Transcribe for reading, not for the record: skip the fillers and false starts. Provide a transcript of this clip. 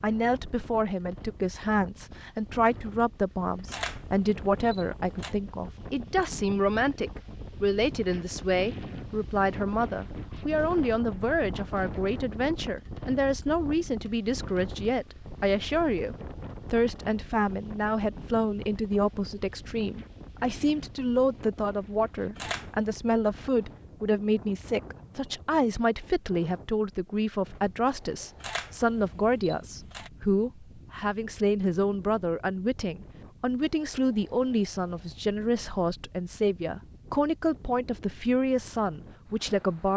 I knelt before him and took his hands, and tried to rub the palms, and did whatever I could think of. "It does seem romantic, related in this way," replied her mother. "We are only on the verge of our great adventure, and there is no reason to be discouraged yet, I assure you." Thirst and famine now had flown into the opposite extreme. I seemed to loathe the thought of water, and the smell of food would have made me sick. Such eyes might fitly have told the grief of Adrastus, son of Gordias, who, having slain his own brother unwitting, slew the only son of his generous host and saviour. Conical point of the furious sun, which like a